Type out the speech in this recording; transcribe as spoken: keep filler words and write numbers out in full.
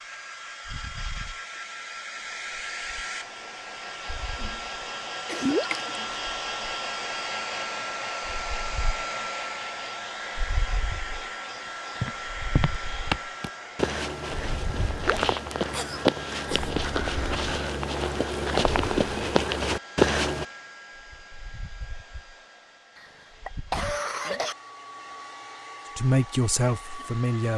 To make yourself familiar